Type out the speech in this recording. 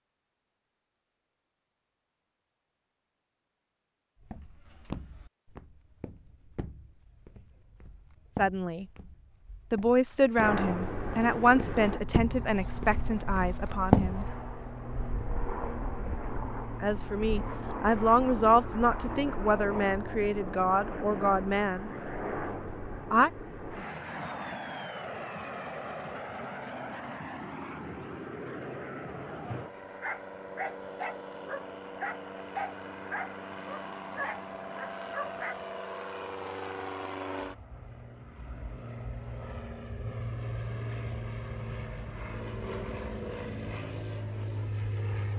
Suddenly, the boys stood round him, and at once bent attentive and expectant eyes upon him. "As for me, I have long resolved not to think whether man created God or God man." "I